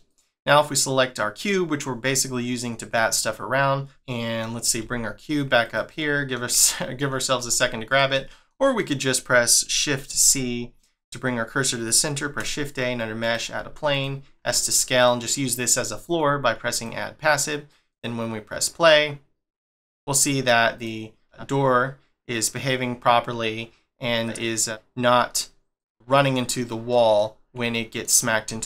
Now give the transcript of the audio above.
Now if we select our cube, which we're basically using to bat stuff around, and let's see, bring our cube back up here, give ourselves a second to grab it, or we could just press Shift-C to bring our cursor to the center, press Shift-A, and under Mesh, add a plane, S to scale, and just use this as a floor by pressing Add Passive. Then when we press play, we'll see that the door is behaving properly and is not running into the wall when it gets smacked into